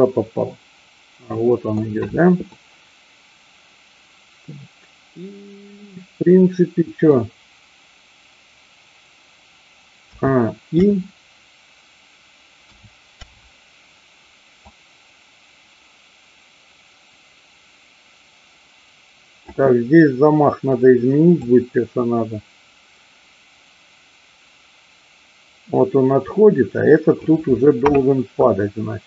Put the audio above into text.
попал. А вот он идет, да? И в принципе что? И так, здесь замах надо изменить будет персонажа. Вот он отходит, а этот тут уже должен падать, значит.